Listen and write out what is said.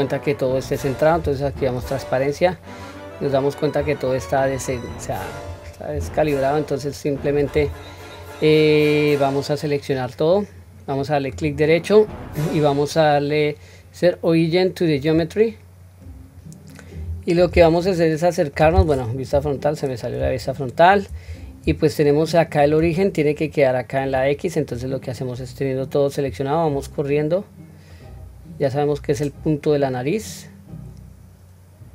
cuenta que todo esté centrado, entonces activamos transparencia, nos damos cuenta que todo está descalibrado, entonces simplemente vamos a seleccionar todo, vamos a darle clic derecho y vamos a darle Set Origin to the Geometry, y lo que vamos a hacer es acercarnos, bueno, vista frontal, se me salió la vista frontal, y pues tenemos acá el origen, tiene que quedar acá en la X, entonces lo que hacemos es teniendo todo seleccionado, vamos corriendo. Ya sabemos que es el punto de la nariz.